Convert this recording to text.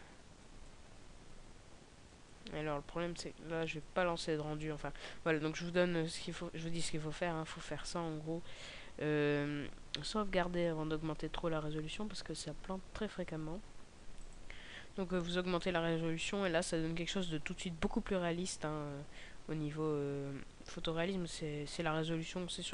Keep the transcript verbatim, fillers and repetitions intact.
Alors le problème c'est que là je vais pas lancer de rendu, enfin voilà, donc je vous donne ce qu'il faut, je vous dis ce qu'il faut faire, il hein. faut faire ça en gros, euh, sauvegarder avant d'augmenter trop la résolution parce que ça plante très fréquemment. Donc euh, vous augmentez la résolution et là ça donne quelque chose de tout de suite beaucoup plus réaliste hein, euh, au niveau euh, photoréalisme, c'est la résolution, c'est sur